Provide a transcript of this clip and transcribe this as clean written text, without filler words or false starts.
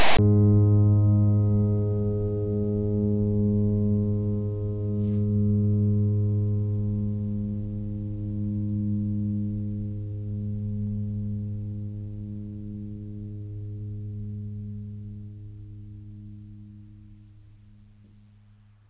(no speech)